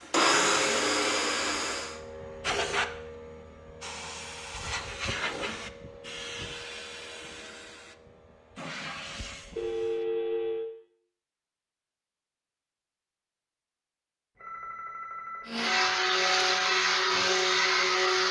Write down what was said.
(no speech)